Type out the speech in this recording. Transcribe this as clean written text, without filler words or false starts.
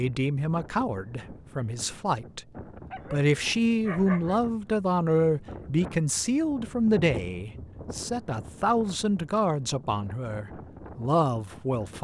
may deem him a coward from his flight. But if she whom love doth honor be concealed from the day, set 1,000 guards upon her, love will fight.